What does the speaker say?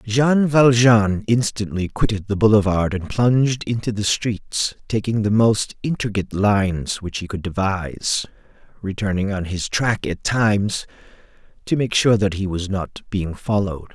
Jean Valjean instantly quitted the boulevard and plunged into the streets, taking the most intricate lines which he could devise, returning on his track at times to make sure that he was not being followed.